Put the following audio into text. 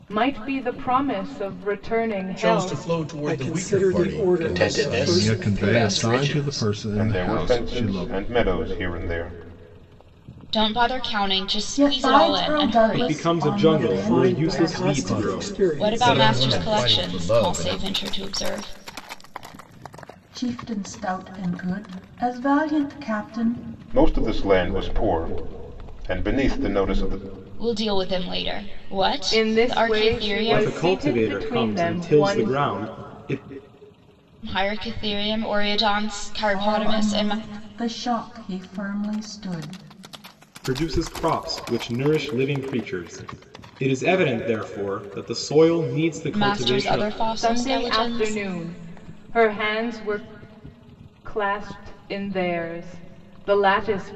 might be the promise of returning health. Chose to flow toward the weaker party. Contentedness, a convey assigned to the person in the house she loved. And meadows here and there. Don't bother counting, just squeeze it all in and hurry. It becomes a jungle for a useless weed to grow. What about Master's collections? I'll venture to observe. Chieftain stout and good, as valiant captain. Most of this land was poor, and beneath the notice of the... We'll deal with them later. What? In this way, if a cultivator comes and tills the ground, it... Hyracotherium, Oreodonts, Chiropotamus, and... The shock he firmly stood. Produces crops which nourish living creatures. It is evident, therefore, that the soil needs the cultivation. Master's other fossil Sunday afternoon, her hands were clasped in theirs. The lattice